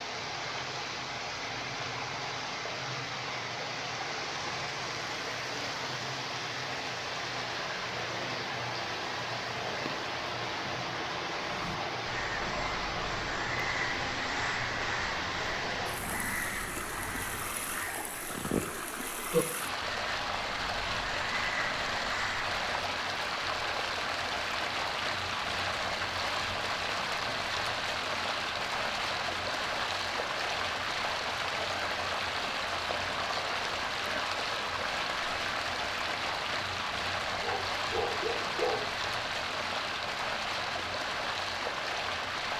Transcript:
(no speech)